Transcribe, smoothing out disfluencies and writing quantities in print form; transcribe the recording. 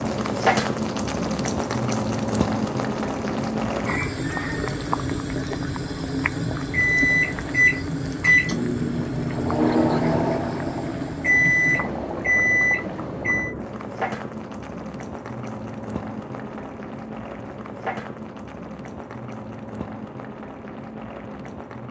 (no speech)